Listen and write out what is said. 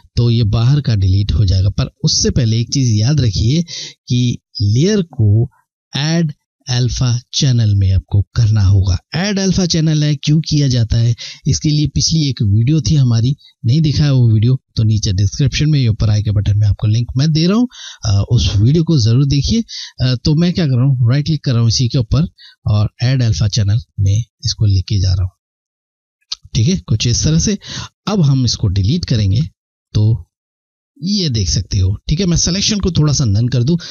तो ये बाहर का डिलीट हो जाएगा। पर उससे पहले एक चीज याद रखिए कि लेयर को ऐड अल्फा चैनल में आपको करना होगा। ऐड अल्फा चैनल है, क्यों किया जाता है, इसके लिए पिछली एक वीडियो थी हमारी, नहीं दिखा है वो वीडियो तो नीचे डिस्क्रिप्शन में, ऊपर आई के बटन में आपको लिंक मैं दे रहा हूँ, उस वीडियो को जरूर देखिए। तो मैं क्या कर रहा हूँ, राइट क्लिक कर रहा हूँ इसी के ऊपर और ऐड अल्फा चैनल में इसको लेके जा रहा हूँ। ठीक है, कुछ इस तरह से। अब हम इसको डिलीट करेंगे तो ये देख सकते हो। ठीक है, मैं सिलेक्शन को थोड़ा सा नन कर दूं